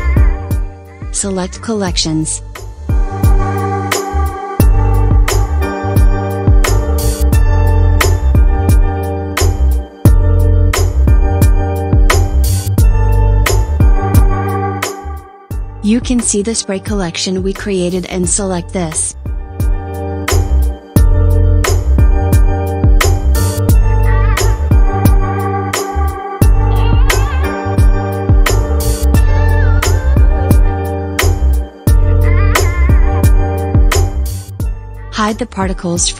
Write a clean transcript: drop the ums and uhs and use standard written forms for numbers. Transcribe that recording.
Select collections. You can see the spray collection we created and select this. Hide the particles